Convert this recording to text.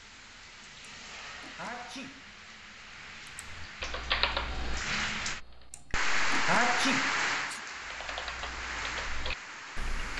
Hachi. Hachi.